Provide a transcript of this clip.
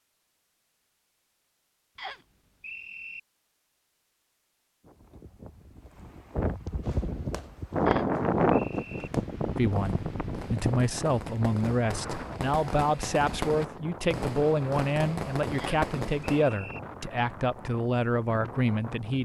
everyone, and to myself among the rest. Now, Bob Sapsworth, you take the bowling one end and let your captain take the other, to act up to the letter of our agreement that he